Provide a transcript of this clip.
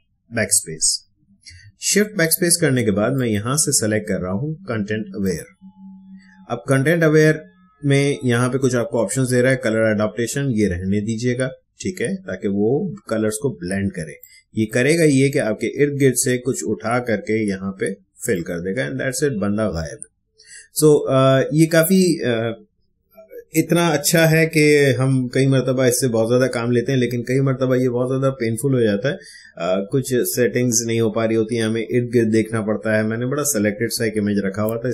Backspace. Shift backspace करने के बाद मैं यहां से सेलेक्ट कर रहा हूं कंटेंट अवेयर। अब कंटेंट अवेयर में यहां पे कुछ आपको ऑप्शंस दे रहा है। कलर अडॉप्टेशन ये रहने दीजिएगा, ठीक है, ताकि वो कलर्स को ब्लेंड करे। ये करेगा ये कि आपके इर्द गिर्द से कुछ उठा करके यहाँ पे फिल कर देगा एंड दैट्स इट, बंदा गायब। सो ये काफी इतना अच्छा है कि हम कई मरतबा इससे बहुत ज्यादा काम लेते हैं, लेकिन कई मरतबा ये बहुत ज्यादा पेनफुल हो जाता है। कुछ सेटिंग्स नहीं हो पा रही होती हैं, हमें इर्द गिर्द देखना पड़ता है। मैंने बड़ा सिलेक्टेड सा एक इमेज रखा हुआ था,